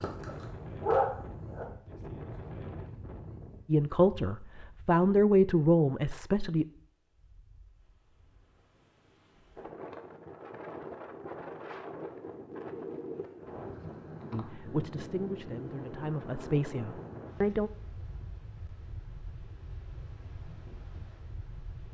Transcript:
culture found their way to Rome, especially which distinguished them during the time of Aspasia.